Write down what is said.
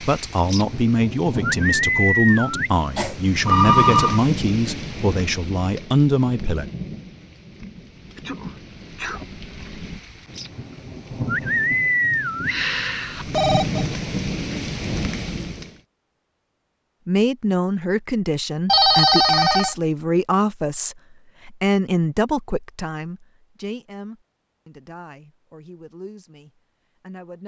But I'll not be made your victim, Mr. Caudle, not I. You shall never get at my keys, for they shall lie under my pillow. Made known her condition at the anti-slavery office, and in double quick time, J.M. to die, or he would lose me, and I would